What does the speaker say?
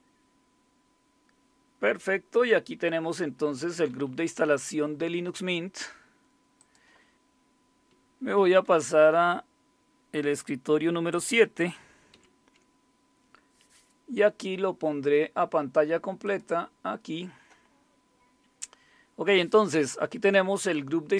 Perfecto, y aquí tenemos entonces el grupo de instalación de Linux Mint. Me voy a pasar a el escritorio número 7. Y aquí lo pondré a pantalla completa, aquí. Ok, entonces aquí tenemos el grupo de